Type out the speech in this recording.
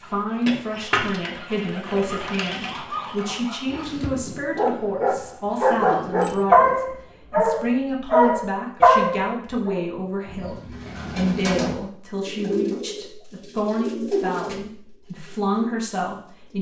fine fresh turnip hidden close at hand, which she changed into a spirited horse, all saddles and bridles, and springing upon its back she galloped away over hill and dale till she reached the thorny valley, and flung herself into